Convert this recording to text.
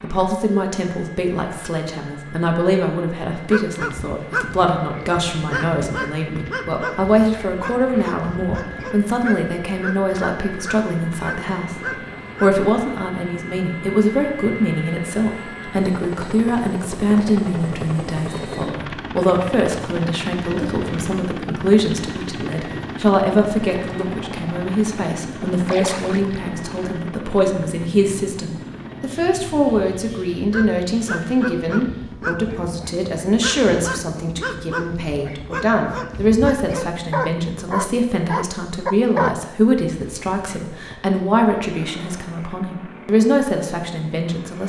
The pulses in my temples beat like sledgehammers, and I believe I would have had a fit of some sort if the blood had not gushed from my nose and relieved me. Well, I waited for a quarter of an hour or more, when suddenly there came a noise like people struggling inside the house. Or if it wasn't Aunt Emmy's meaning, it was a very good meaning in itself, and it grew clearer and expanded in meaning during the days that followed. Although at first Clorinda shrank a little from some of the conclusions to which it led, shall I ever forget the look which came over his face when the first warning pangs told him that the poison was in his system. The first 4 words agree in denoting something given or deposited as an assurance of something to be given, paid, or done. There is no satisfaction in vengeance unless the offender has time to realise who it is that strikes him and why retribution has come upon him. There is no satisfaction in vengeance unless